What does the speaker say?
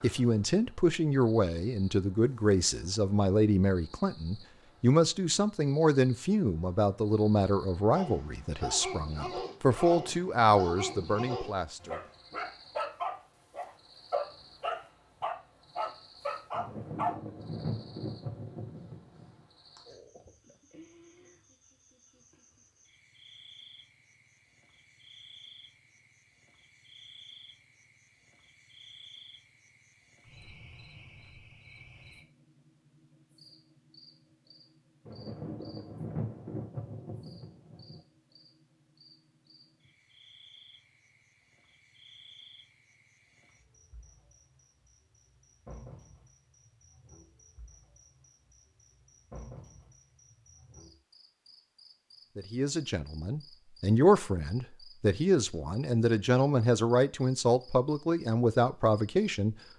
If you intend pushing your way into the good graces of my Lady Mary Clinton, you must do something more than fume about the little matter of rivalry that has sprung up. For full 2 hours, the burning plaster that he is a gentleman, and your friend, that he is one, and that a gentleman has a right to insult publicly and without provocation